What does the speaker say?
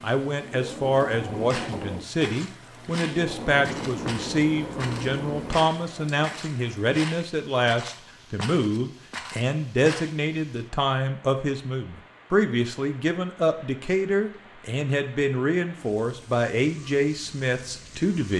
I went as far as Washington City when a dispatch was received from General Thomas announcing his readiness at last to move and designated the time of his movement. Previously given up Decatur and had been reinforced by A.J. Smith's 2 divisions.